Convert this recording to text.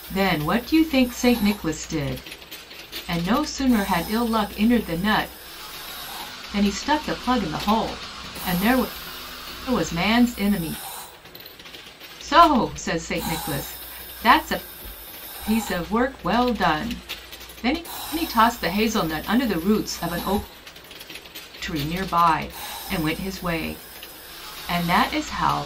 Then what do you think St. Nicholas did? And no sooner had ill luck entered the nut than he stuck the plug in the hole, and there was man's enemy. "So," says St. Nicholas, "that's a piece of work well done." Then he tossed the hazelnut under the roots of an oak tree nearby and went his way. And that is how